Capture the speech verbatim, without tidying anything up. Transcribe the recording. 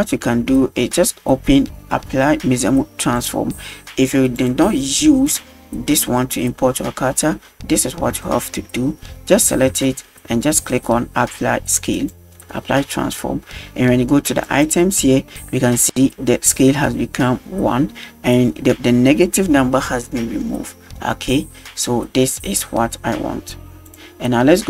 what you can do is just open apply Mizamo transform. If you did not use this one to import your character, this is what you have to do. Just select it and just click on apply scale, apply transform, and when you go to the items here, we can see the scale has become one and the, the negative number has been removed. Okay, so this is what I want. And now let's go